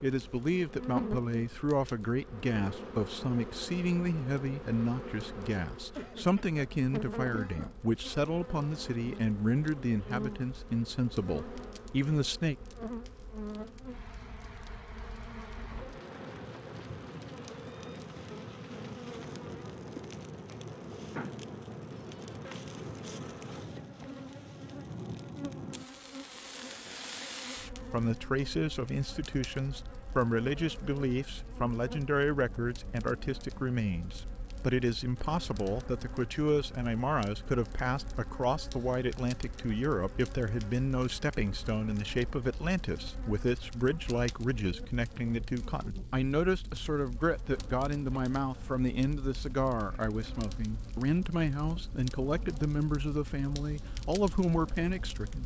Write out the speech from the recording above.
It is believed that Mount Pelée threw off a great gasp of some exceedingly heavy and noxious gas, something akin to fire damp, which settled upon the city and rendered the inhabitants insensible. Even the snake from the traces of institutions, from religious beliefs, from legendary records and artistic remains. But it is impossible that the Quichuas and Aymaras could have passed across the wide Atlantic to Europe if there had been no stepping stone in the shape of Atlantis, with its bridge-like ridges connecting the two continents. I noticed a sort of grit that got into my mouth from the end of the cigar I was smoking. Ran to my house and collected the members of the family, all of whom were panic-stricken.